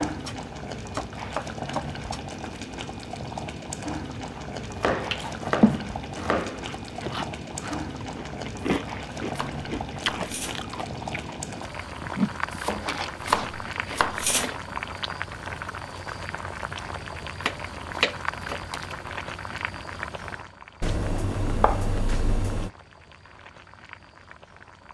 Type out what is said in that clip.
(no speech)